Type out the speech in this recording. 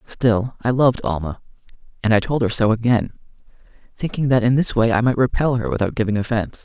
Still, I loved Alma, and I told her so again, thinking that in this way I might repel her without giving offense.